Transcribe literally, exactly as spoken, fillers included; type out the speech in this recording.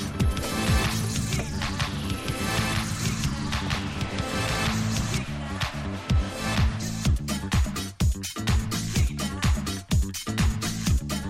(no speech)